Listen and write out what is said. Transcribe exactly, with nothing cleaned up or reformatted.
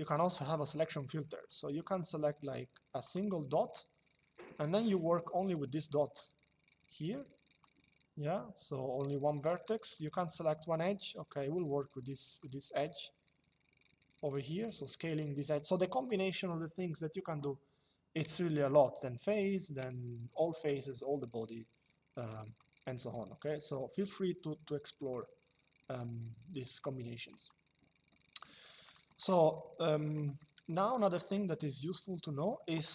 you can also have a selection filter. So you can select like a single dot, and then you work only with this dot here. Yeah, so only one vertex. You can select one edge. Okay, we'll work with this with this edge over here. So scaling this edge. So the combination of the things that you can do, it's really a lot. Then face, then all faces, all the body, um, and so on. Okay, so feel free to to explore um, these combinations. So um, now another thing that is useful to know is